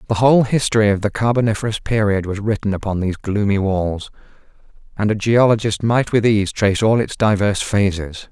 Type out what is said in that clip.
The whole history of the Carboniferous period was written upon these gloomy walls, and a geologist might with ease trace all its diverse phases.